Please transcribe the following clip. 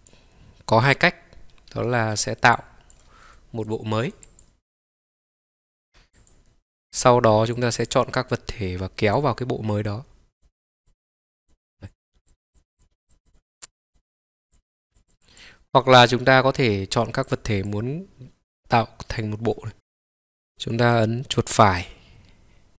có hai cách, đó là sẽ tạo một bộ mới. Sau đó chúng ta sẽ chọn các vật thể và kéo vào cái bộ mới đó. Hoặc là chúng ta có thể chọn các vật thể muốn tạo thành một bộ này. Chúng ta ấn chuột phải